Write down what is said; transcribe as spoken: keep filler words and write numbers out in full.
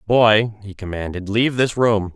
"Boy," he commanded, "leave this room."